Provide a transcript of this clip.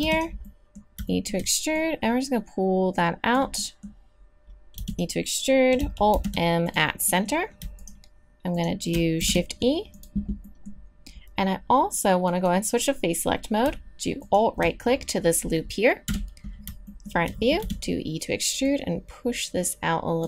here. E to extrude, and we're just going to pull that out. E to extrude, Alt M at center. I'm going to do Shift E. And I also want to go and switch to face select mode. Do Alt right click to this loop here. Front view, do E to extrude and push this out a little